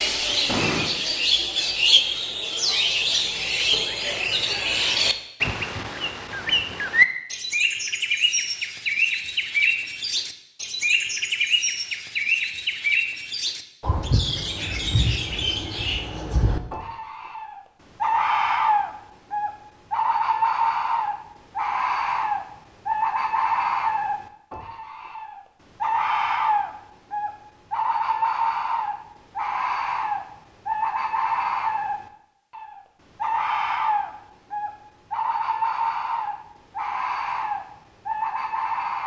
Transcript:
(no speech)